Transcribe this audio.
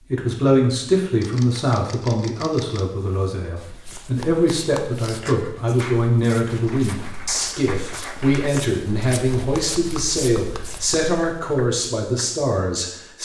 It was blowing stiffly from the south upon the other slope of the Lozère, and every step that I took, I was going nearer to the wind. If we entered, and having hoisted the sail, set our course by the stars,